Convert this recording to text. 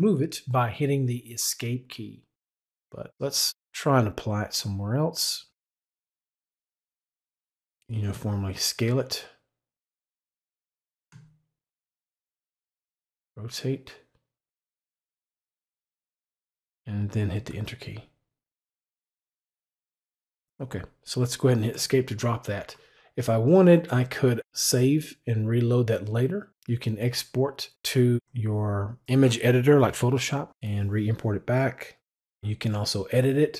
move it by hitting the escape key. But let's try and apply it somewhere else. Uniformly scale it. Rotate. And then hit the enter key. Okay, so let's go ahead and hit escape to drop that. If I wanted, I could save and reload that later. You can export to your image editor like Photoshop and re-import it back. You can also edit it